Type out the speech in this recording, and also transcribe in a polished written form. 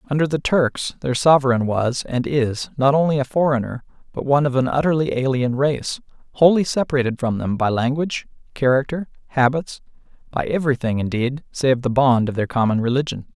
Under the Turks, their sovereign was, and is, not only a foreigner, but one of an utterly alien race, wholly separated from them by language, character, habits, by everything indeed, save the bond of their common religion.